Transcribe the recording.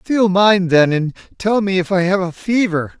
Feel mine then, and tell me if I have a fever.